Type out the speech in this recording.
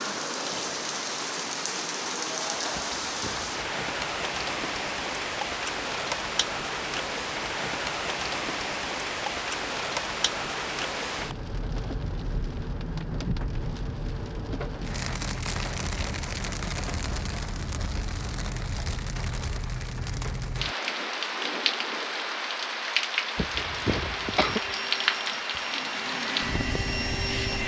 (no speech)